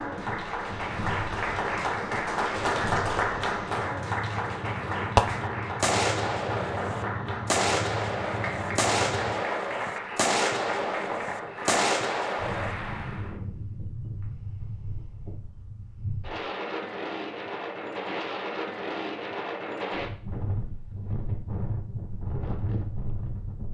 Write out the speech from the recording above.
(no speech)